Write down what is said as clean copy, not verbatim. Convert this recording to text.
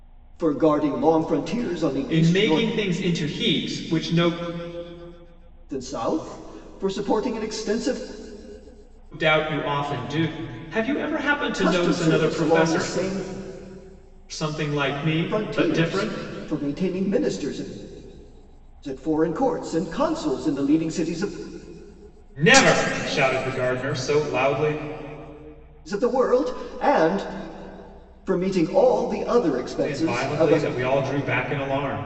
For guarding long frontiers on the east. In making things into heaps, which no... Then south? For supporting an extensive... doubt you often do. Have you ever happened to notice another professor? Something like me, but different? For maintaining ministers at foreign courts and consuls in the leading cities of... Never! Shouted the gardener so loudly. ...of the world, and for meeting all the other expenses... Violently that we all drew back in alarm.